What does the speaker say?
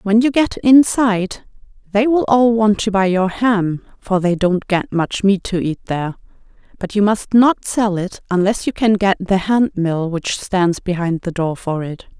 When you get inside, they will all want to buy your ham, for they don't get much meat to eat there. But you must not sell it unless you can get the hand mill which stands behind the door for it.